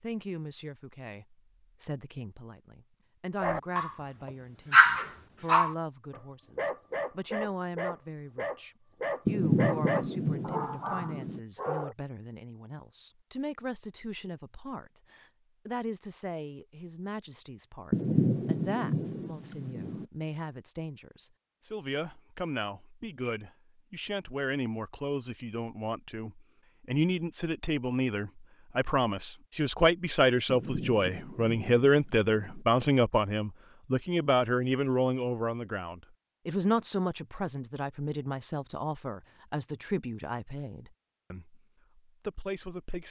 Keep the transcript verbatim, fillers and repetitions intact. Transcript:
"Thank you, Monsieur Fouquet," said the king politely, "and I am gratified by your intention, for I love good horses. But you know I am not very rich. You, who are my superintendent of finances, know it better than anyone else. To make restitution of a part, that is to say, His Majesty's part, and that, Monseigneur, may have its dangers." "Sylvia, come now, be good. You shan't wear any more clothes if you don't want to. And you needn't sit at table neither, I promise." She was quite beside herself with joy, running hither and thither, bouncing up on him, looking about her, and even rolling over on the ground. It was not so much a present that I permitted myself to offer as the tribute I paid. The place was a pigsty